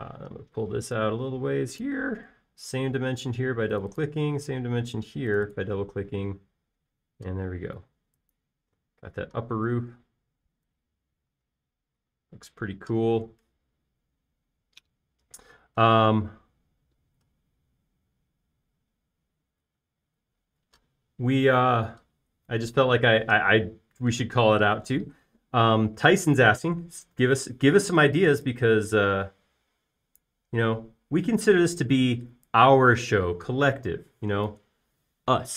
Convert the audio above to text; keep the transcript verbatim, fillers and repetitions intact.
Uh, I'm going to pull this out a little ways here. Same dimension here by double clicking, same dimension here by double clicking, and there we go. Got that upper roof. Looks pretty cool. Um, we, uh, I just felt like I, I, I, we should call it out too. Um, Tyson's asking, give us, give us some ideas because, uh, you know, we consider this to be our show, collective, you know, us.